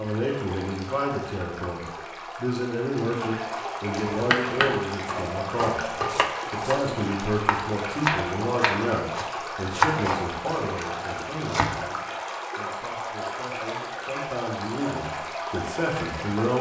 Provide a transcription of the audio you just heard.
Nature that we can find the terraform, visit any merchant, and get larger orders of smaller products. Supplies can be purchased more cheaply in large amounts, and shipments are far less than online. It's possible, especially sometimes illegally. Concessions from railroad